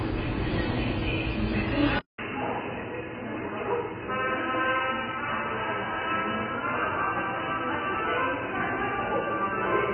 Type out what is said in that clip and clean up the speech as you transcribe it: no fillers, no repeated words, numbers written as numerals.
(no speech)